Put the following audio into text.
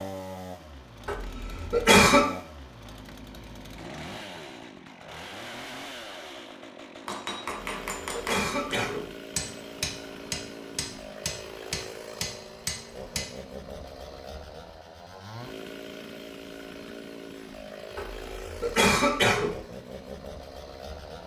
(no speech)